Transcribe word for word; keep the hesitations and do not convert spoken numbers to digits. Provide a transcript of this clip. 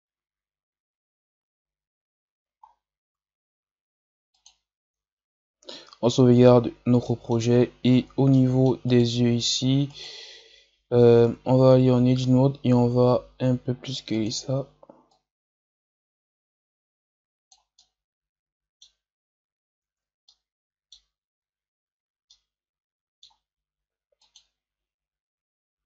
On sauvegarde notre projet et au niveau des yeux ici, euh, on va aller en Edge Node et on va un peu plus scaler ça.